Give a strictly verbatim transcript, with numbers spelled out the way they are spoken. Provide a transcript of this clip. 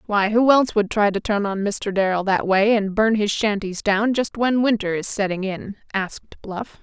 Why, who else would try to turn on Mister Darrell that way and burn his shanties down just when winter is setting in?" asked Bluff.